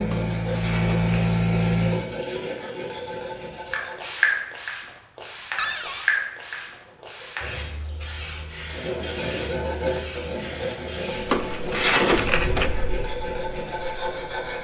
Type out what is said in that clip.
(no speech)